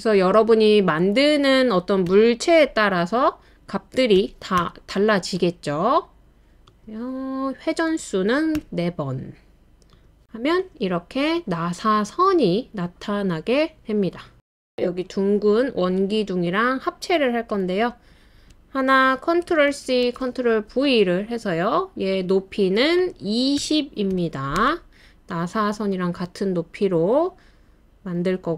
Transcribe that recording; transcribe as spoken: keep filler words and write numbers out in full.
그래서 여러분이 만드는 어떤 물체에 따라서 값들이 다 달라지겠죠. 회전수는 네 번 하면 이렇게 나사선이 나타나게 됩니다. 여기 둥근 원기둥이랑 합체를 할 건데요. 하나 컨트롤 C, 컨트롤 V를 해서요. 얘 높이는 이십입니다. 나사선이랑 같은 높이로 만들 거고